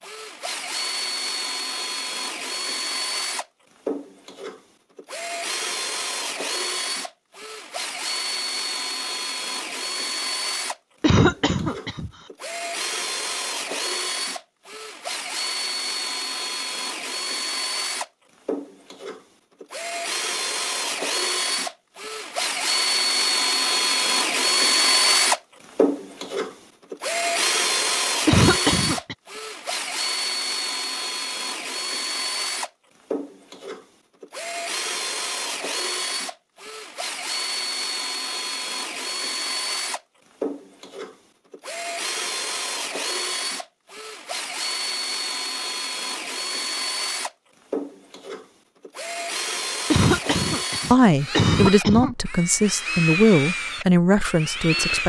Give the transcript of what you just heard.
I, if it is not to consist in the will and in reference to its expression.